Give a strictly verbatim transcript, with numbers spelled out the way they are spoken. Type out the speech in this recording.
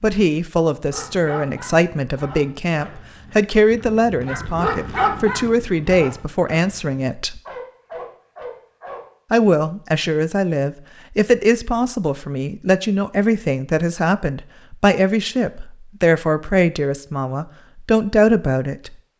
But he, full of the stir and excitement of a big camp, had carried the letter in his pocket for two or three days before answering it. I will, as sure as I live, if it is possible for me, let you know everything that has happened, by every ship. Therefore pray, dearest mamma, don't doubt about it.